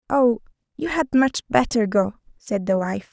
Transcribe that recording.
"Oh, you had much better go," said the wife.